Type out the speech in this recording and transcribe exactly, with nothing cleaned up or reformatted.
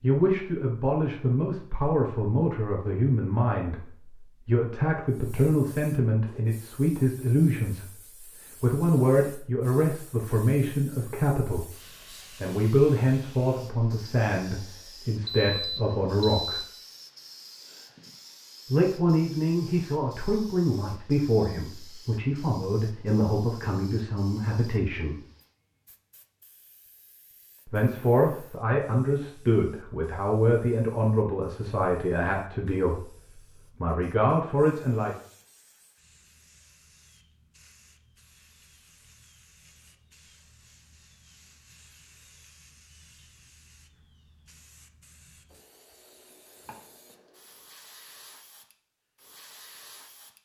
You wish to abolish the most powerful motor of the human mind. You attack the paternal sentiment in its sweetest illusions. With one word, you arrest the formation of capital, and we build henceforth upon the sand instead of on a rock. Late one evening he saw a twinkling light before him, which he followed in the hope of coming to some habitation. Thenceforth I understood with how worthy and honourable a society I had to deal. My regard for its enlightenment